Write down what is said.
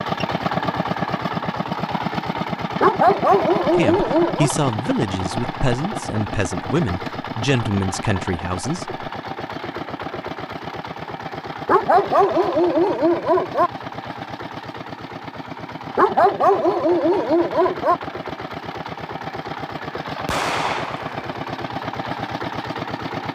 Here, he saw villages with peasants and peasant women, gentlemen's country houses,